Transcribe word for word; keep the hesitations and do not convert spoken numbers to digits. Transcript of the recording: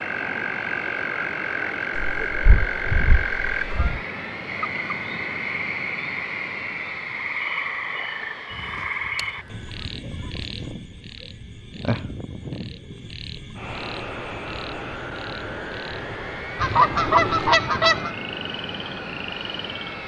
Eh